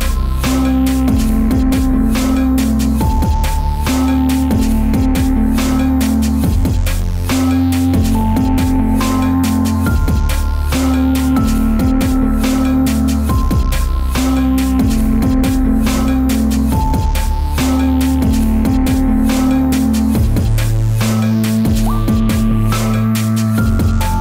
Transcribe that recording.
(no speech)